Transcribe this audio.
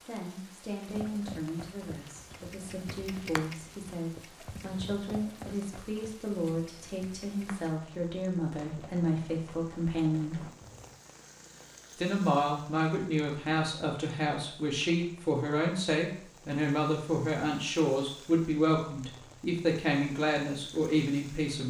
Then, standing and turning to the rest, with a subdued voice, he said, "My children, it has pleased the Lord to take to himself your dear mother and my faithful companion." Within a mile, Margaret knew of house after house where she, for her own sake, and her mother for her Aunt Shaw's, would be welcomed, if they came in gladness or even in peace of